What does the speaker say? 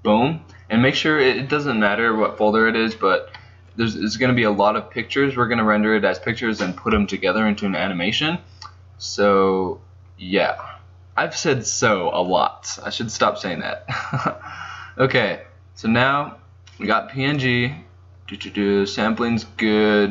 Boom. And make sure it doesn't matter what folder it is, but there's going to be a lot of pictures. We're going to render it as pictures and put them together into an animation. So yeah, I've said so a lot. I should stop saying that. Okay, so now we got PNG. Sampling's good.